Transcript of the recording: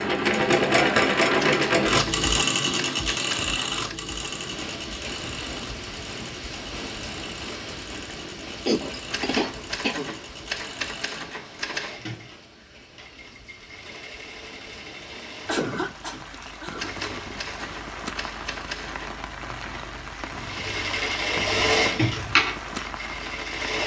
(no speech)